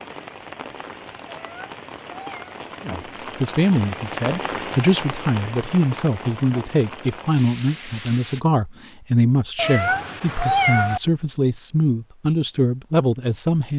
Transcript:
His family, he said, had just retired, but he himself was going to take a final nightcap and a cigar, and they must share. He pressed down, the surface lay smooth, undisturbed, leveled as some hand